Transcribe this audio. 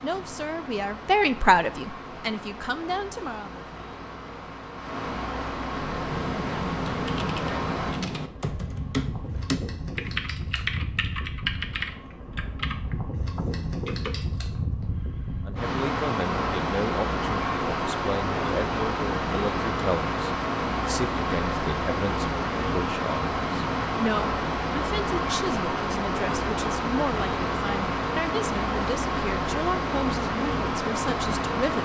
No, sir, we are very proud of you. And if you come down tomorrow... And Heavenly Clement gave no opportunity of displaying his admirable military talents, except against the inhabitants of the British Islands. No, I fancy Chiswick is an address which is more likely to find that our visitor who disappeared Sherlock Holmes's movements were such as to rivet